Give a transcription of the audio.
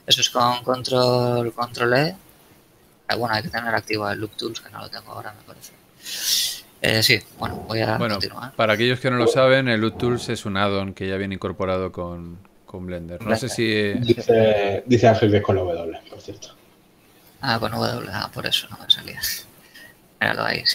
Eso es con control E. Bueno, hay que tener activo el Loop Tools, que no lo tengo ahora, me parece. Sí, bueno, voy a continuar. Para aquellos que no lo saben, el Loop Tools es un add-on que ya viene incorporado con Blender. No sé si... Dice Ángel que es con W, por cierto. Ah, con W, por eso no me salía. Míralo ahí.